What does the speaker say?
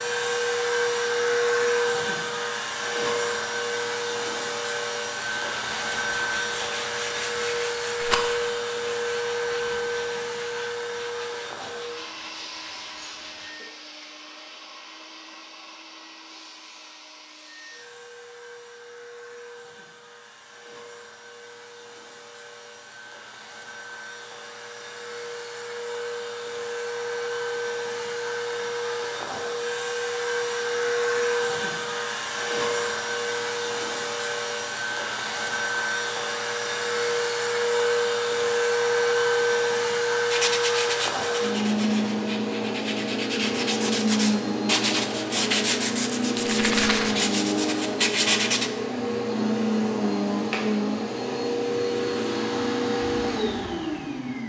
(no speech)